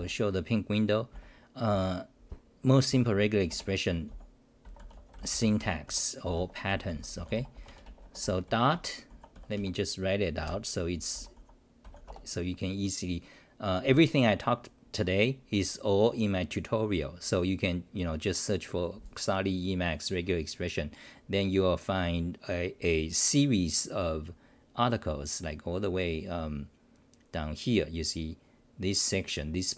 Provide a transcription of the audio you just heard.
show the pink window. Most simple regular expression syntax or patterns. Okay, so dot. Let me just write it out so you can easily. Everything I talked today is all in my tutorial, so you can just search for Xali Emacs regular expression. Then you will find a series of articles like all the way down here. You see this section, this